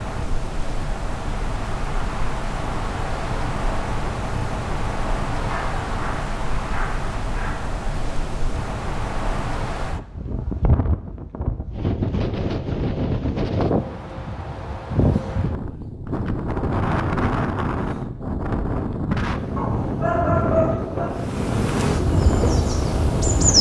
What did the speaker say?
(no speech)